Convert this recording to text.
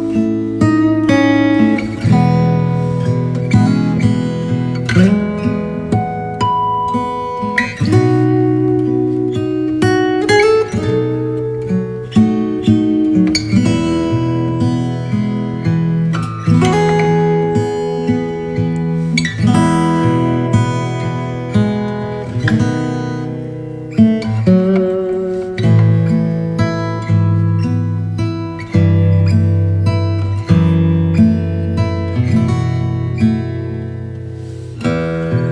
(no speech)